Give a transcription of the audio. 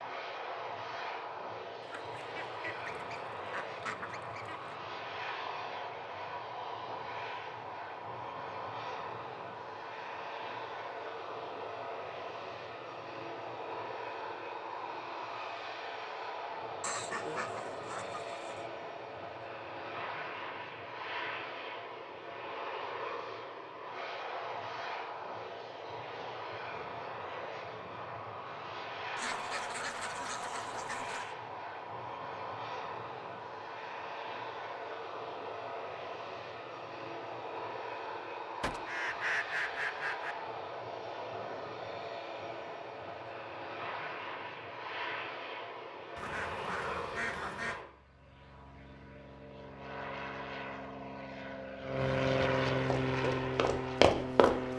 (no speech)